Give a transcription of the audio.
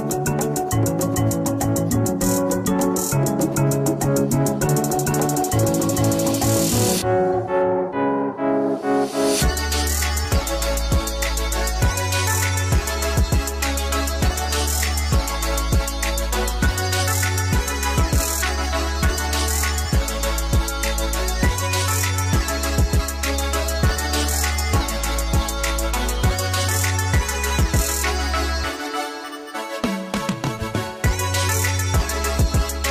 (no speech)